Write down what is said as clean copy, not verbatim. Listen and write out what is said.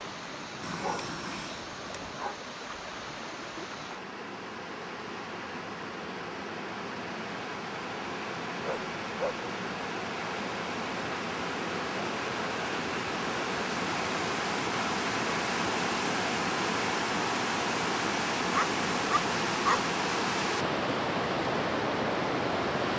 (no speech)